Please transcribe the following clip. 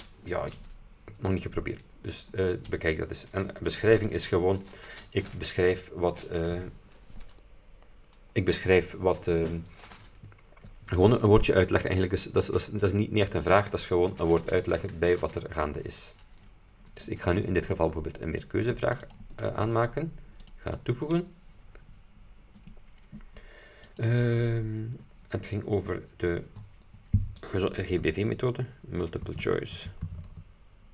ja, nog niet geprobeerd. Dus bekijk dat eens. En beschrijving is gewoon, ik beschrijf wat gewoon een woordje uitleggen eigenlijk. Dus dat is niet echt een vraag, dat is gewoon een woord uitleggen bij wat er gaande is. Dus ik ga nu in dit geval bijvoorbeeld een meerkeuzevraag aanmaken. Ik ga het toevoegen. Het ging over de GBV-methode, multiple choice.